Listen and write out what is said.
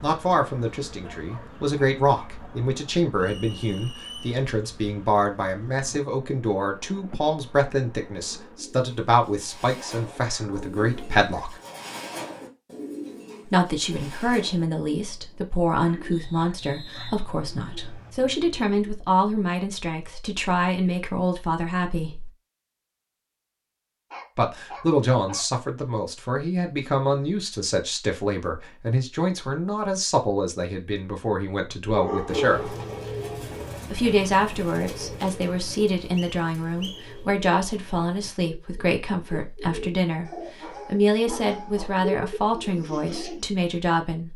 Not far from the trysting tree was a great rock, in which a chamber had been hewn, the entrance being barred by a massive oaken door 2 palms' breadth in thickness, studded about with spikes and fastened with a great padlock. Not that she would encourage him in the least, the poor uncouth monster, of course not. So she determined with all her might and strength to try and make her old father happy. But Little John suffered the most, for he had become unused to such stiff labor, and his joints were not as supple as they had been before he went to dwell with the sheriff. A few days afterwards, as they were seated in the drawing-room, where Joss had fallen asleep with great comfort after dinner, Amelia said with rather a faltering voice to Major Dobbin,